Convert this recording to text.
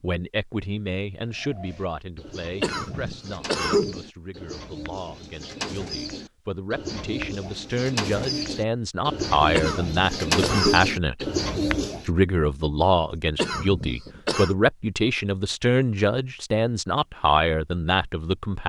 When equity may and should be brought into play, press not the utmost rigor of the law against the guilty, for the reputation of the stern judge stands not higher than that of the compassionate. Rigor of the law against the guilty, for the reputation of the stern judge stands not higher than that of the compassionate.